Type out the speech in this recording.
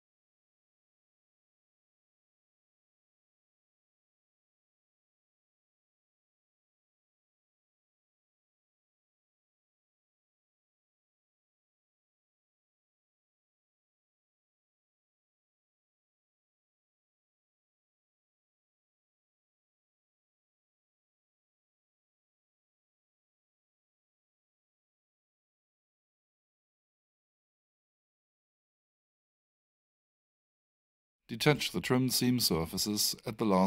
Detach the trimmed seam surfaces at the last